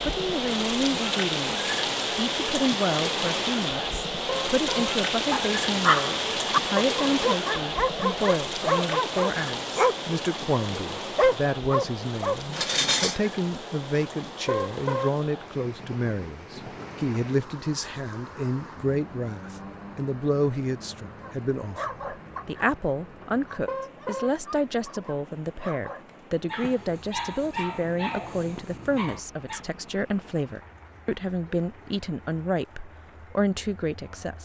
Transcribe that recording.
Put in the remaining ingredients. Beat the pudding well for a few minutes. Put it into a buttered baking mold, tie it down tightly, and boil for nearly 4 hours. Mr. Quangle, that was his name, had taken a vacant chair and drawn it close to Marian's. He had lifted his hand in great wrath, and the blow he had struck had been awful. The apple, uncooked, is less digestible than the pear, the degree of digestibility varying according to the firmness of its texture and flavor, fruit having been eaten unripe or in too great excess.